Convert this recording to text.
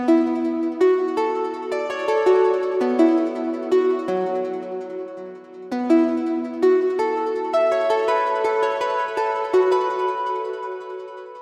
(no speech)